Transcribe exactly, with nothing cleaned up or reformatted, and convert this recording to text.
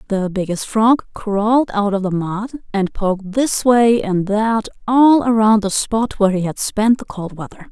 The biggest frog crawled out of the mud and poked this way and that all around the spot where he had spent the cold weather.